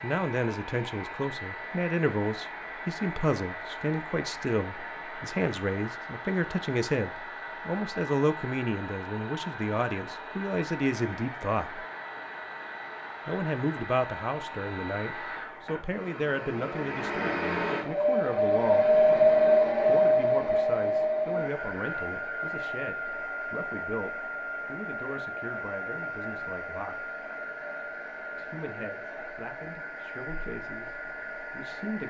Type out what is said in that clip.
Now and then his attention was closer, and at intervals he seemed puzzled, standing quite still, his hands raised, a finger touching his head, almost as a low comedian does when he wishes the audience to realize that he is in deep thought. No one had moved about the house during the night, so apparently there had been nothing to disturb him. In a corner of the wall, or to be more precise, filling up or renting it, was a shed, roughly built, and with the door secured by a very businesslike lock. Human heads, blackened, shriveled faces, which seemed to